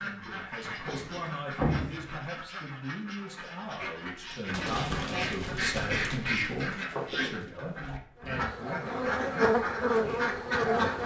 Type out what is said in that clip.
As one I believe is perhaps the gloomiest hour which turns dark so sad before. Sir John, as usual,